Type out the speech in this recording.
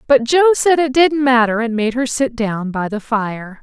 But Joe said it didn't matter and made her sit down by the fire.